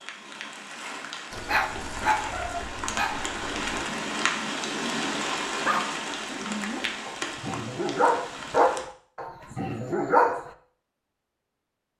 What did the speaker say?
(no speech)